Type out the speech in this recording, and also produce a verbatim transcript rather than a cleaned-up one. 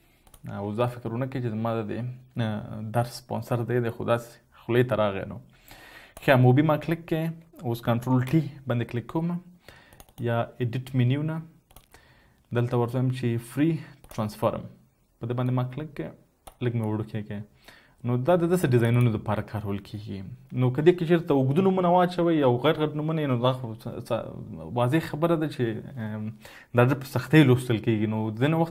او زه فکر ونه کړي چې زما د درس سپانسر دی د خو داسې خولې ته راغی نو ښه موبي ما کلیک کړې اوس کنټرول ټي باندې کلیک کوم یا ایډیټ منیو نه دلته ورته وایم چې فري ټرانسفارم په دې باندې ما کلیک کړې لږ مې وړوکی کړې نو دا د داسې ډیزاینونو دپاره کارول کېږي نو که دې کې چېرته اوږده نومونه واچوئ او غیر غیر نومونه نو دا خو واضح خبره ده چې دا ډېر په سختۍ لوستل کېږي نو ځینې وخت